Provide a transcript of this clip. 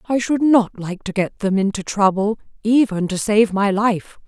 I should not like to get them into trouble, even to save my life.